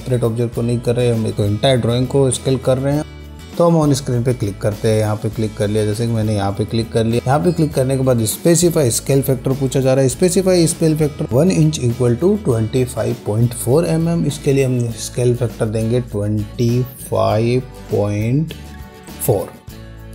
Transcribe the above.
Separate object को नहीं कर रहे, हम एक एंटायर ड्राइंग को स्केल कर रहे हैं। तो हम ऑन स्क्रीन पे क्लिक करते हैं, यहाँ पे क्लिक कर लिया, जैसे कि मैंने यहाँ पे क्लिक कर लिया। यहाँ पे क्लिक करने के बाद स्पेसिफाई स्केल फैक्टर पूछा जा रहा है। Specify scale factor 1 inch equal to 25.4 mm। इसके लिए हम स्केल फैक्टर देंगे 25.4।